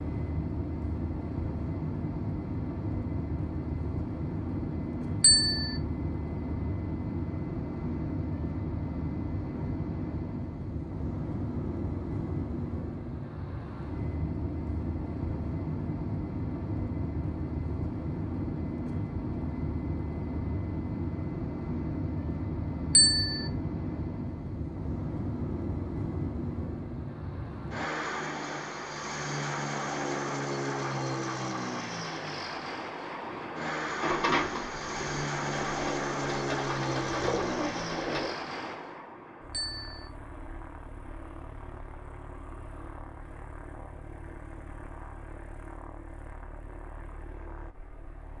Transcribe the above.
(no speech)